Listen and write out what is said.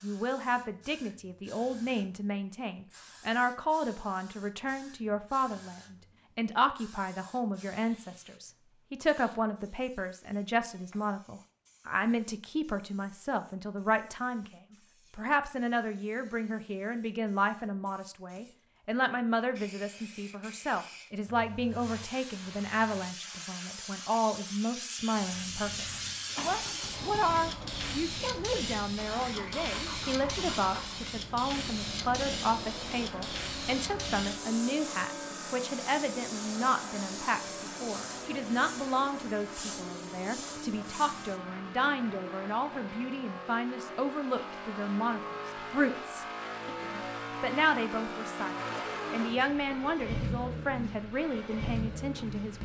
You will have the dignity of the old name to maintain, and are called upon to return to your fatherland and occupy the home of your ancestors." He took up one of the papers and adjusted his monocle. "I meant to keep her to myself until the right time came. Perhaps in another year bring her here and begin life in a modest way, and let my mother visit us and see for herself. It is like being overtaken with an avalanche at the moment when all is most smiling and perfect." What are... You can't live down there all your days." He lifted a box which had fallen from his cluttered office table and took from it a new hat which had evidently not been unpacked before. "She does not belong to those people over there, to be talked over and dined over and all her beauty and fineness overlooked through their monocles. Brutes!" But now they both were silent, and the young man wondered if his old friend had really been paying attention to his